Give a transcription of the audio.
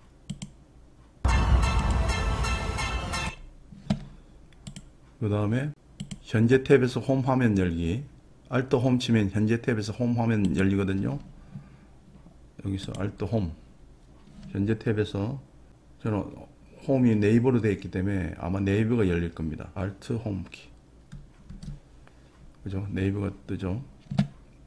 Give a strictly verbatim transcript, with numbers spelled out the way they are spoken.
그 다음에 현재 탭에서 홈 화면 열기. Alt 홈 치면 현재 탭에서 홈 화면 열리거든요. 여기서 Alt 홈. 현재 탭에서 저는 홈이 네이버로 되어 있기 때문에 아마 네이버가 열릴 겁니다. Alt 홈 키. 그죠? 네이버가 뜨죠.